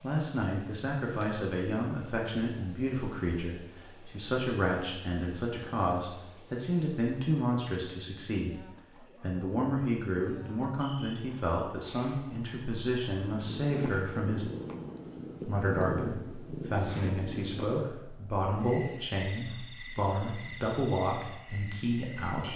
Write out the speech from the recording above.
Last night, the sacrifice of a young, affectionate, and beautiful creature to such a wretch and in such a cause had seemed a thing too monstrous to succeed, and the warmer he grew, the more confident he felt that some interposition must save her from his, muttered Arthur, fastening as he spoke, bottom bolt, chain, bar, double lock, and key out.